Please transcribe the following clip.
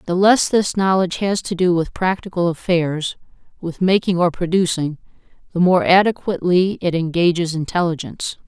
The less this knowledge has to do with practical affairs, with making or producing, the more adequately it engages intelligence.